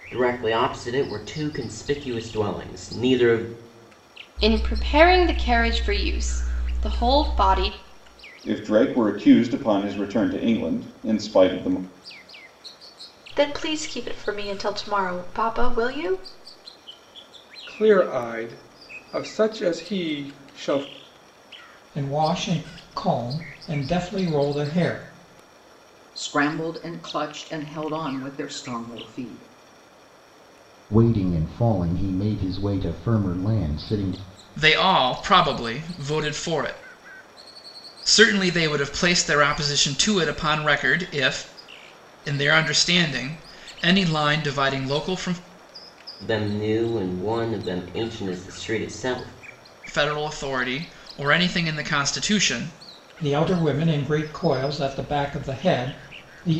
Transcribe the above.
Directly opposite it were 2 conspicuous dwellings, neither of... In preparing the carriage for use, the whole body... If Drake were accused upon his return to England, in spite of them... Then please keep it for me until tomorrow, Papa, will you? Clear-eyed, of such as he shall... And wash and comb, and deftly roll their hair. Scrambled and clutched and held on with their strong little feet. Wading and falling, he made his way to firmer land, sitting... They all, probably, voted for it. Certainly they would have placed their opposition to it upon record if, in their understanding, any line dividing local from them new and one of them ancient as the street itself, federal authority, or anything in the Constitution, the outer women in great coils at the back of the head, the